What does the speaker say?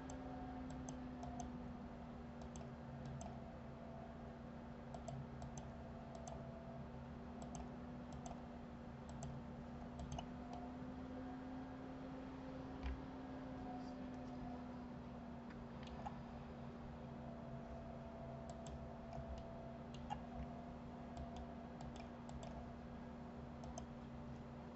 (no speech)